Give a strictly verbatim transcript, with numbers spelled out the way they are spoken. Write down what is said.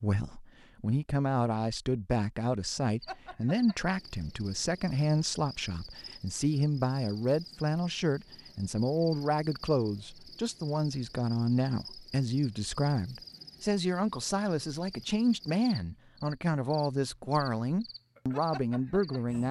Well, when he come out, I stood back out of sight and then tracked him to a second-hand slop shop and see him buy a red flannel shirt and some old ragged clothes, just the ones he's got on now, as you've described. Says your Uncle Silas is like a changed man on account of all this quarreling, robbing and burglaring now.